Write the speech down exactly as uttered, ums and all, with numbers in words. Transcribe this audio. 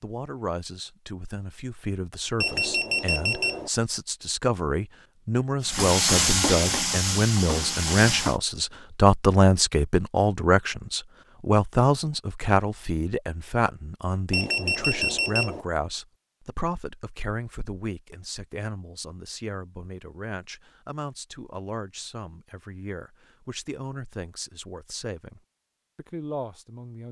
The water rises to within a few feet of the surface, and, since its discovery, numerous wells have been dug and windmills and ranch houses dot the landscape in all directions, while thousands of cattle feed and fatten on the nutritious grama grass. The profit of caring for the weak and sick animals on the Sierra Bonita Ranch amounts to a large sum every year, which the owner thinks is worth saving. Quickly lost among the